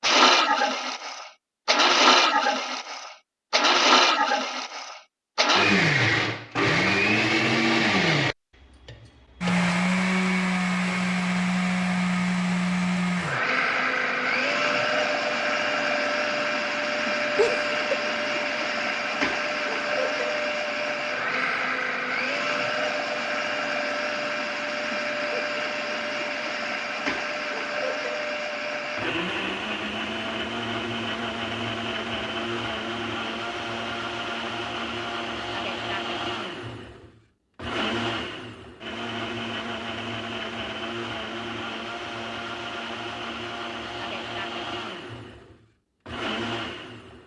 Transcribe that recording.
(no speech)